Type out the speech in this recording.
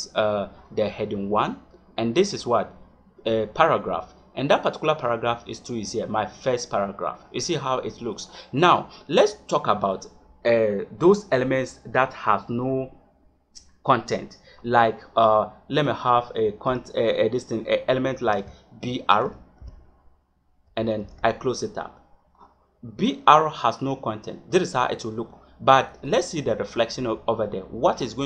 the heading 1, and this is what? A paragraph. And that particular paragraph is here, my first paragraph. You see how it looks. Now, let's talk about those elements that have no content. Like, let me have a element like BR, and then I close it up. BR has no content. This is how it will look. But let's see the reflection over there. What is going